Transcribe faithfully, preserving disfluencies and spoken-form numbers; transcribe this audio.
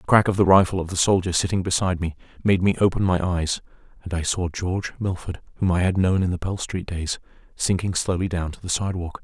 Crack of the rifle of the soldier sitting beside me made me open my eyes, and I saw George Milford, whom I had known in the Pell Street days, sinking slowly down to the sidewalk.